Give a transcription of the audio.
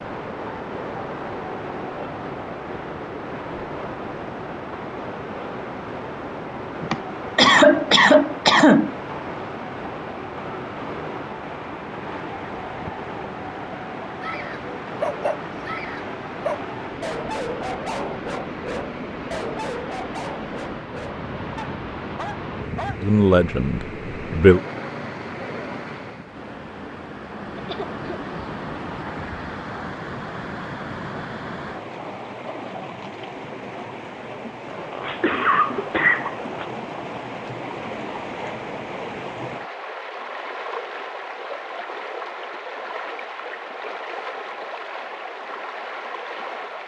Legend built.